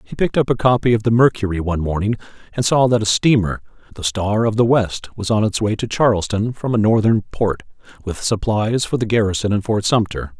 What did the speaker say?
He picked up a copy of the Mercury one morning and saw that a steamer, the Star of the West, was on its way to Charleston from a northern port, with supplies for the garrison in Fort Sumter.